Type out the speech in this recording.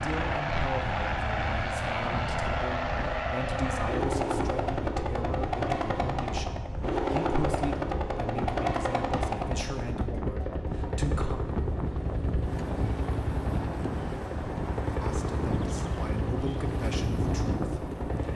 During Imperial However, his violent temper and desires of striking terror in the whole nation, he proceeded by making examples of Fisher and Howard to asked thence by a noble confession of truth,